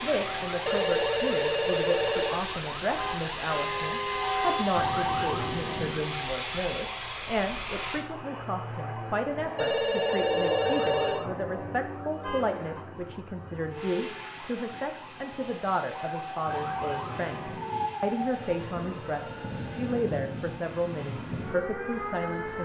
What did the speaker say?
Nick and the covert fear with which she often addressed Miss Alice Smith had not displeased Mr. Dinsmore's nose, and it frequently cost him quite an effort to treat Miss Stevens with a respectful politeness which he considered due to her sex and to the daughter of his father's old friend. Hiding her face on his breast, she lay there for several minutes, perfectly silent